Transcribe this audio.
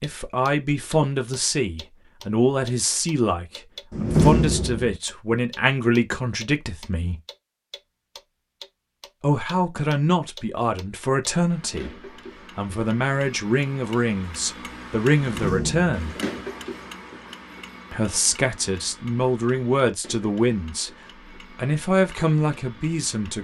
If I be fond of the sea, and all that is sea-like, and fondest of it when it angrily contradicteth me, oh, how could I not be ardent for eternity, and for the marriage ring of rings, the ring of the return? Hath scattered mouldering words to the winds, and if I have come like a besom to